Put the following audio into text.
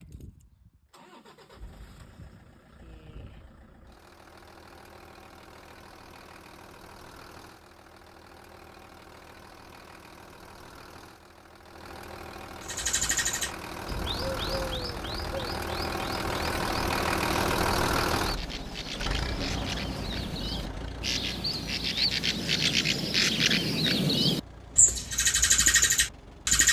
(no speech)